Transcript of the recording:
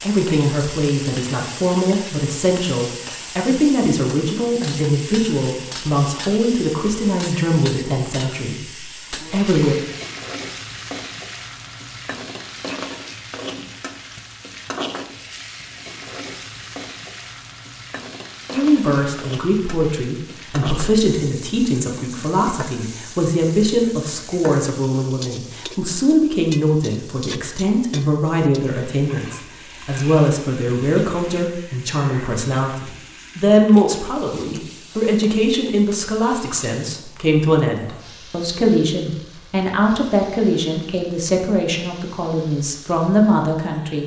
Everything in her plays that is not formal but essential, everything that is original and individual belongs wholly to the Christianized German of the 10th century. Everywhere. Fully versed in Greek poetry and proficient in the teachings of Greek philosophy was the ambition of scores of Roman women, who soon became noted for the extent and variety of their attainments, as well as for their rare culture and charming personality. Then, most probably, her education in the scholastic sense came to an end. It was collision, and out of that collision came the separation of the colonies from the mother country.